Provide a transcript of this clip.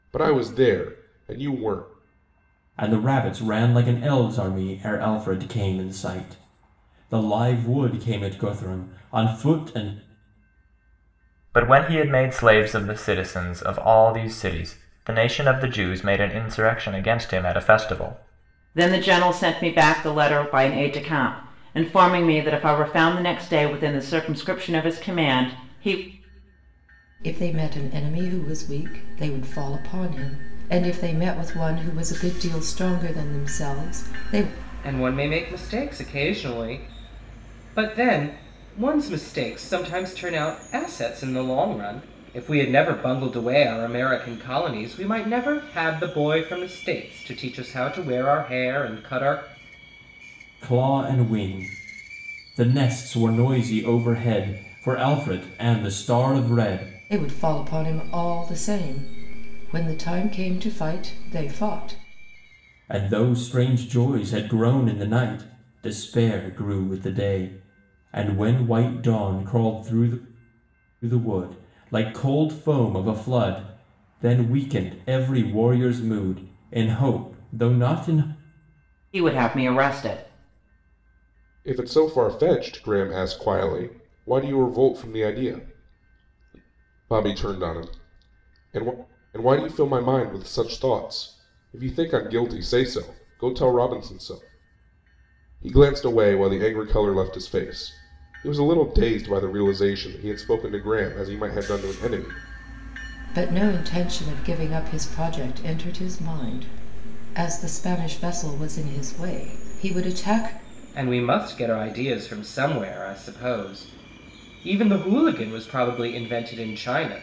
But I was there, and you weren't. And the rabbits ran like an elves' army ere Alfred came in sight. The live wood came at Guthrum, on foot and... But when he had made slaves of the citizens of all these cities, the nation of the Jews made an insurrection against him at a festival. Then the general sent me back the letter by an aide-de-camp, informing me that if I were found the next day within the circumscription of his command, he... If they met an enemy who was weak, they would fall upon him. And if they met with one who was a good deal stronger than themselves, they... And one may make mistakes occasionally. But then, one's mistakes sometimes turn out assets in the long run. If we had never bungled away our American colonies, we might never have had the boy from the States to teach us how to wear our hair and cut our... Claw and wing. The nests were noisy overhead for Alfred and the Star of Red. They would fall upon him all the same. When the time came to fight, they fought. And though strange joys had grown in the night, despair grew with the day. And when white dawn crawled through the wood, like cold foam of a flood, then weakened every warrior's mood, in hope, though not in... He would have me arrested. If it's so far-fetched, Graham asked quietly, why do you revolt from the idea? Bobby turned on him. And why do you fill my mind with such thoughts? If you think I'm guilty, say so. Go tell Robinson so. He glanced away while the angry color left his face. He was a little dazed by the realization that he had spoken to Graham as he might have done to an enemy. But no intention of giving up his project entered his mind. As the Spanish vessel was in his way, he would attack... And we must get our ideas from somewhere, I suppose. Even the hooligan was probably invented in China.